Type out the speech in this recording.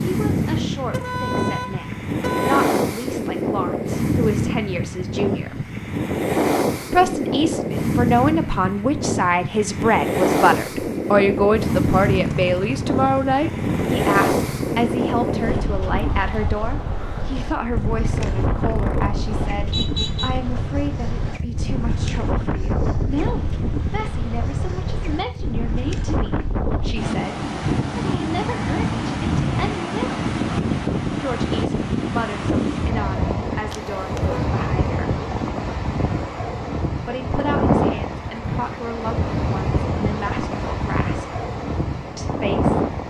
He was a short, thick-set man, not in the least like Lawrence, who was 10 years his junior. Preston Eastman for knowing upon which side his bread was buttered. "Are you going to the party at Bailey's tomorrow night?" he asked, as he helped her to alight at her door. He thought her voice sounded colder as she said, "I am afraid that it would be too much trouble for you." "No, Bessie never so much as mentioned your name to me," she said, "and I have never heard such a thing to anyone else." George Eastman muttered something inaudible as the door closed behind her. But he put out his hands and caught her lovely ones in a masterful grasp. His face